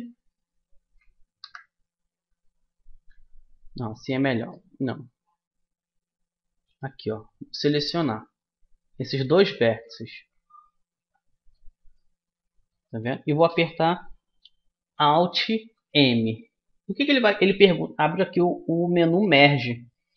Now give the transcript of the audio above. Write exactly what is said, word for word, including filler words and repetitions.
Não, assim é melhor. Não. Aqui, ó. Selecionar esses dois vértices. Tá vendo? E vou apertar Alt M. O que, que ele vai? Ele pergunta, abre aqui o, o menu Merge.